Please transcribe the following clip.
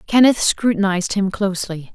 Kenneth scrutinized him closely.